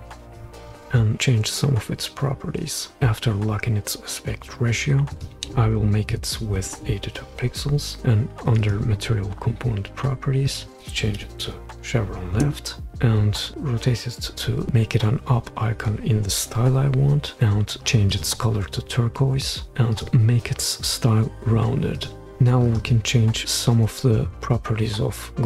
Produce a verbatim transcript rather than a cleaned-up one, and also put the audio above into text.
and change some of its properties. After locking its aspect ratio, I will make it with eighty two pixels, and under material component properties, change it to chevron left and rotate it to make it an up icon in the style I want, and change its color to turquoise and make its style rounded. Now we can change some of the properties of